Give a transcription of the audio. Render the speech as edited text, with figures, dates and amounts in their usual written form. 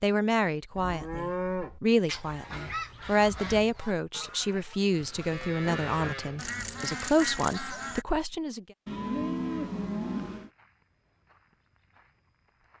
They were married quietly, really quietly, for as the day approached, she refused to go through another Armiton. It was a close one. The question is again...